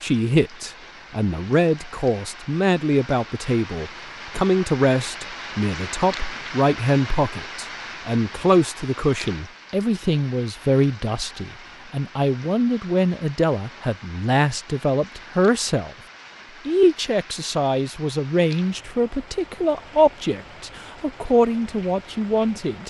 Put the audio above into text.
She hit, and the red coursed madly about the table, coming to rest near the top right-hand pocket and close to the cushion. Everything was very dusty, and I wondered when Adela had last developed herself. Each exercise was arranged for a particular object, according to what you wanted.